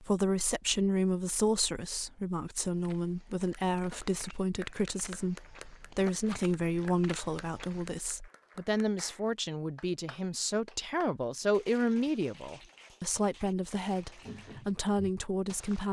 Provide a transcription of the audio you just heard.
"For the reception room of a sorceress," remarked Sir Norman, with an air of disappointed criticism. "There is nothing very wonderful about all this." "But then the misfortune would be to him so terrible, so irremediable." A slight bend of the head, and turning toward his companion,